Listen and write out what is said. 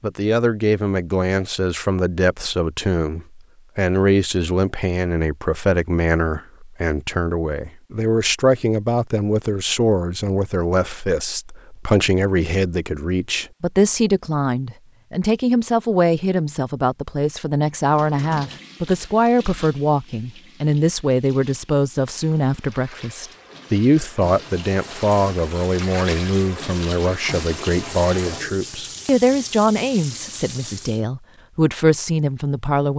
but the other gave him a glance as from the depths of a tomb, and raised his limp hand in a prophetic manner and turned away. They were striking about them with their swords and with their left fist, punching every head they could reach. But this he declined, and taking himself away, hid himself about the place for the next hour and a half. But the squire preferred walking, and in this way they were disposed of soon after breakfast. The youth thought the damp fog of early morning moved from the rush of a great body of troops. "Here, there is John Ames," said Mrs. Dale, who had first seen him from the parlor